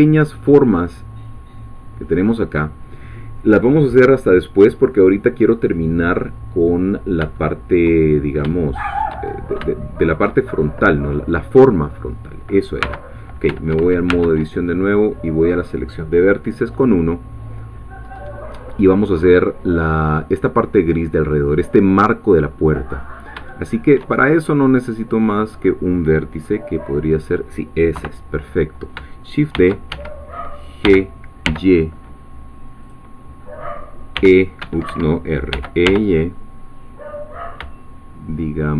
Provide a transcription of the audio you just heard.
pequeñas formas que tenemos acá las vamos a hacer hasta después, porque ahorita quiero terminar con la parte, digamos, de la parte frontal, ¿no? La forma frontal, eso era. Ok, me voy al modo de edición de nuevo y voy a la selección de vértices con 1 y vamos a hacer esta parte gris de alrededor, este marco de la puerta. Así que para eso no necesito más que un vértice, que podría ser, sí, ese es, perfecto. Shift D, G, Y, E, R, E, Y, digamos.